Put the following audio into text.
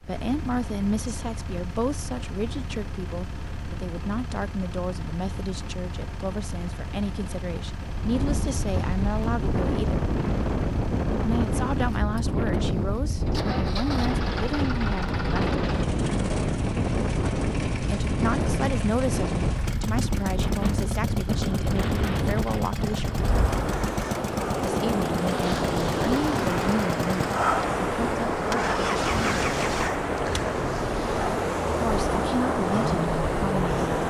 But Aunt Martha and Mrs. Saxby are both such rigid church people that they would not darken the doors of the Methodist Church at Plover Sands for any consideration. Needless to say, I'm not allowed to go either. When I had sobbed out my last word, she rose, took one glance at the glittering companion, and left and took not the slightest notice of me. To my surprise, she told Mrs. Saxby that she intended making a farewell walk to the shore. This evening, when I was running to the moon, I picked up the book. Of course, I cannot prevent him from calling me.